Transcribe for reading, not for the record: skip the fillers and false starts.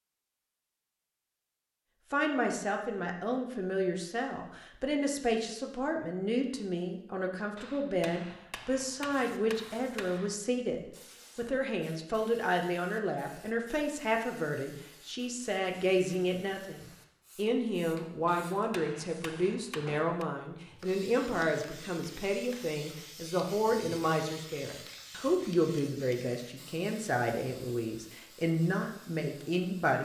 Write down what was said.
Find myself in my own familiar cell, but in a spacious apartment new to me, on a comfortable bed, beside which Edra was seated. With her hands folded idly on her lap and her face half averted, she sat gazing at nothing. In him, wide wanderings have produced a narrow mind, and an empire has become as petty a thing as the hoard in a miser's garret. "Hope you'll do the very best you can," sighed Aunt Louise, "and not make anybody